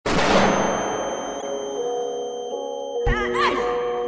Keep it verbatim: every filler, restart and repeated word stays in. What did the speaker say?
(no speech)